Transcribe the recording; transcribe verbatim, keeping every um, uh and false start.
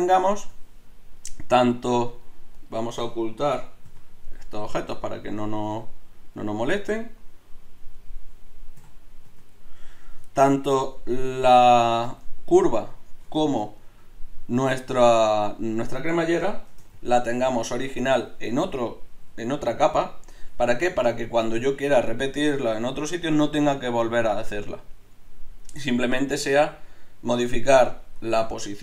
tengamos tanto, vamos a ocultar estos objetos para que no nos, no nos molesten, tanto la curva como nuestra, nuestra cremallera la tengamos original en, otro, en otra capa. ¿Para qué? Para que cuando yo quiera repetirla en otro sitio no tenga que volver a hacerla. Simplemente sea modificar la posición